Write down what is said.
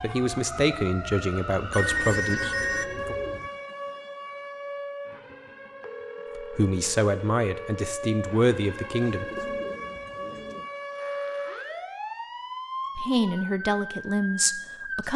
But he was mistaken in judging about God's providence, whom he so admired and esteemed worthy of the kingdom. Pain in her delicate limbs,